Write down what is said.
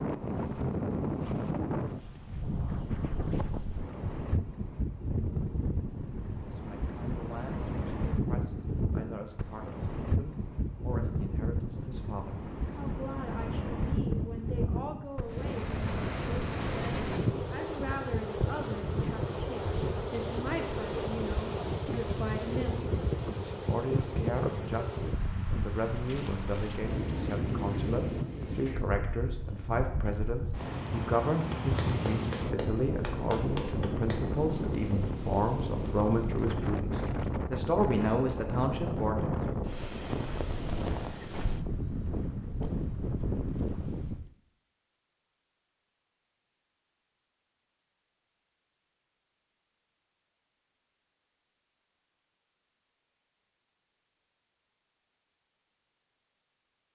Revenue was delegated to 7 consulates, 3 correctors, and 5 presidents who governed 15 regions of Italy according to the principles and even the forms of Roman jurisprudence. The store we know is the township board.